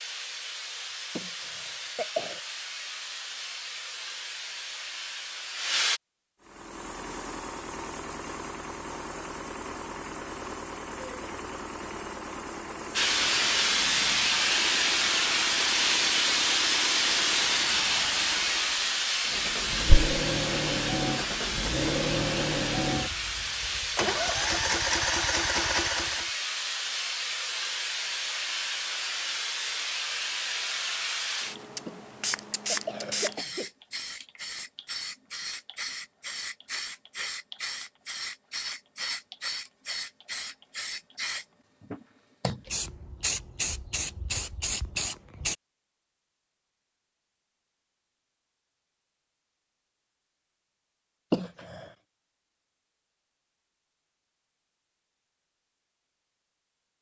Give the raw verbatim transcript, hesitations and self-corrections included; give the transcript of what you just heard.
(no speech)